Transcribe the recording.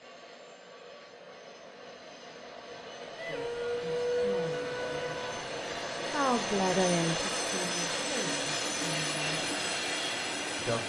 How glad I am to see you.